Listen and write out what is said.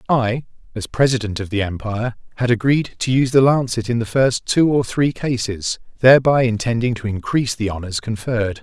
I, as President of the Empire, had agreed to use the lancet in the first 2 or 3 cases, thereby intending to increase the honours conferred.